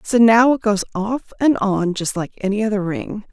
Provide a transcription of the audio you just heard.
So now it goes off and on just like any other ring.